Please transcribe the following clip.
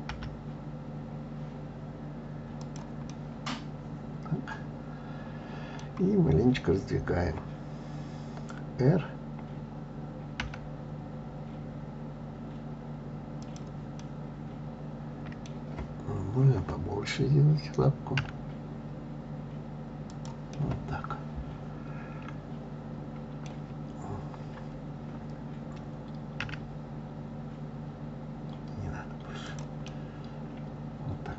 И маленечко раздвигаем R. Можно побольше сделать лапку. Вот так. Не надо больше. Вот так.